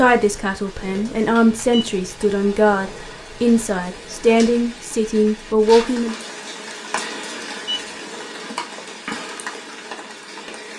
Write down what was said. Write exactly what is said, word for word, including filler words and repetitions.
Inside this cattle pen, an armed sentry stood on guard. Inside, standing, sitting, or walking